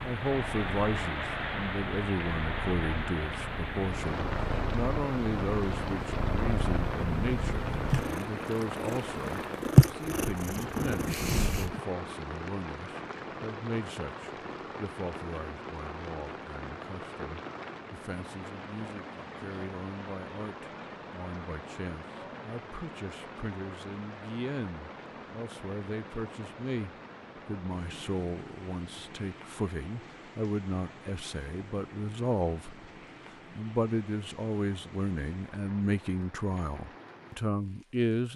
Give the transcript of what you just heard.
I hold advices that everyone according to its proportion, not only those which reason and nature contain, but those also, the opinion of men, both false and erroneous, have made such, if authorized by law and custom, the fancies of music carried on by art, on by chance. I purchase printers in Guyenne, elsewhere they purchased me. Could my soul once take footing, I would not essay, but resolve. But it is always learning and making trial. Tongue is